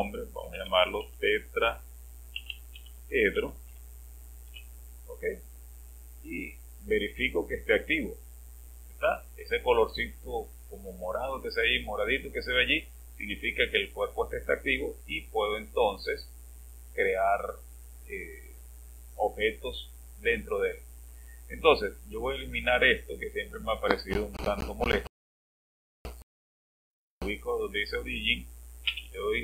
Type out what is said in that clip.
nombre, vamos a llamarlo tetraedro, ok, y verifico que esté activo. ¿Está? Ese colorcito como morado que se ve ahí, moradito que se ve allí, significa que el cuerpo está activo y puedo entonces crear objetos dentro de él. Entonces yo voy a eliminar esto que siempre me ha parecido un tanto molesto. Ubico donde dice origin, le doy